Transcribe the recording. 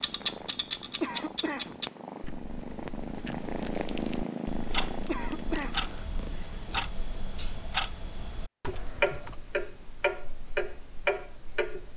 (no speech)